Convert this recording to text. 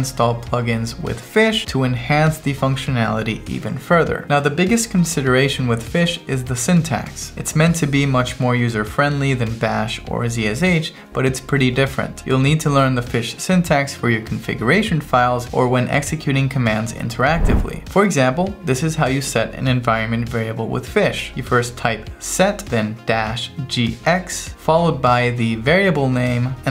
install plugins with Fish to enhance the functionality even further. Now, the biggest consideration with Fish is the syntax. It's meant to be much more user-friendly than Bash or ZSH, but it's pretty different. You'll need to learn the Fish syntax for your configuration files or when executing commands interactively. For example, this is how you set an environment variable with Fish. You first type set, then -gx, followed by the variable name,